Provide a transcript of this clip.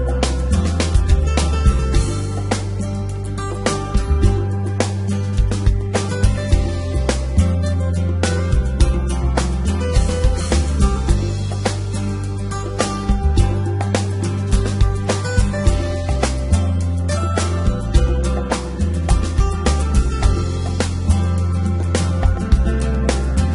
(no speech)